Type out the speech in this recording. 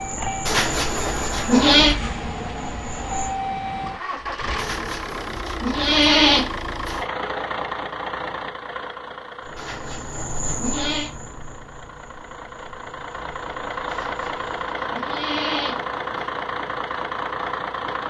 (no speech)